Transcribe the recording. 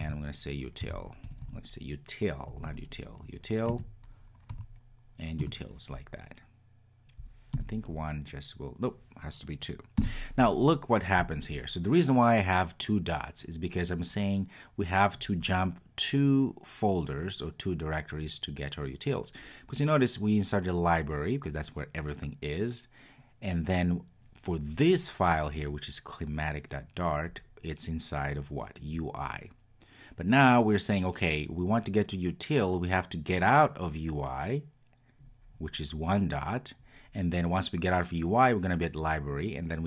and I'm going to say util. Let's say util, not util, util, and utils like that. I think one just will, nope, has to be 2. Now look what happens here. So the reason why I have 2 dots is because I'm saying we have to jump 2 folders or 2 directories to get our utils. Because you notice we insert the library because that's where everything is. And then for this file here, which is climatic.dart, it's inside of what? UI. But now we're saying, okay, we want to get to util, we have to get out of UI, which is 1 dot. And then once we get out of UI, we're going to be at library, and then